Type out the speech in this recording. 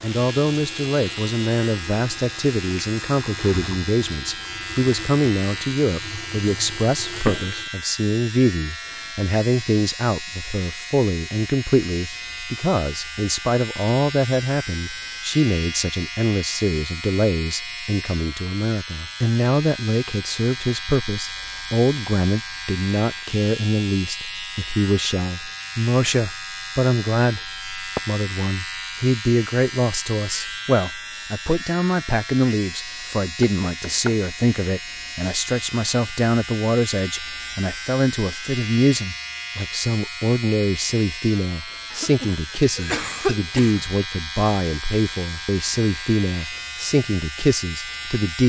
and although Mr. Lake was a man of vast activities and complicated engagements, he was coming now to Europe for the express purpose of seeing Vivi and having things out with her fully and completely, because, in spite of all that had happened, she made such an endless series of delays in coming to America. And now that Lake had served his purpose, old Grammont did not care in the least if he was shelved. "Moshe, but I'm glad," muttered one. "He'd be a great loss to us." Well, I put down my pack in the leaves, for I didn't like to see or think of it, and I stretched myself down at the water's edge, and I fell into a fit of musing. Like some ordinary silly female, sinking to kisses to the deeds one could buy and pay for. A silly female, sinking to kisses to the deeds